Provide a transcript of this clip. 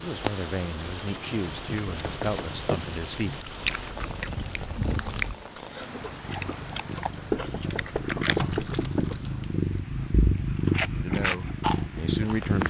It was rather vain. It was neat shoes, too, and doubtless stuck into his feet. You know, he soon returned